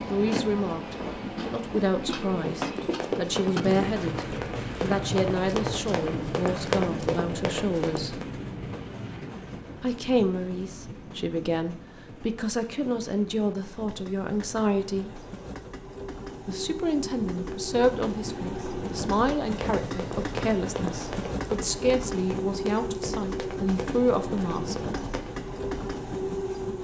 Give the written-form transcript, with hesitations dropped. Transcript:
Louise remarked, not without surprise, that she was bareheaded, and that she had neither shawl nor scarf about her shoulders. "I came, Maurice," she began, "because I could not endure the thought of your anxiety." The superintendent preserved on his face the smile and character of carelessness, but scarcely was he out of sight than he threw off the mask.